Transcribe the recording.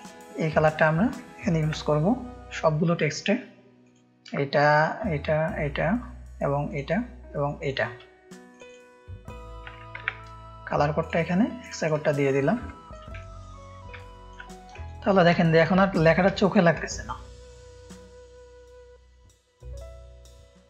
এই কালারটা আমরা এখানে ইউজ করব সবগুলো টেক্সটে, এটা এটা এটা এবং এটা এবং এটা। কালার কোডটা এখানে এক্সট্রা কোডটা দিয়ে দিলাম। তাহলে দেখেন যে এখন আর লেখাটা চোখে লাগতেছে না।